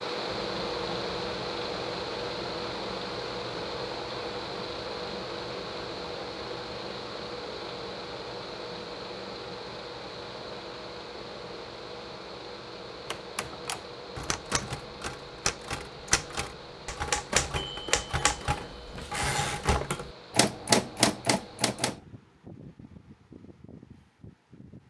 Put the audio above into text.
(no speech)